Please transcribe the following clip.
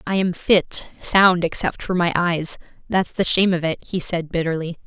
I am fit, sound except for my eyes. That's the shame of it, he said bitterly.